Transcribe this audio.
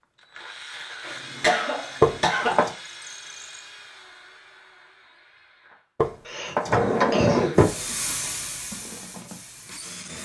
(no speech)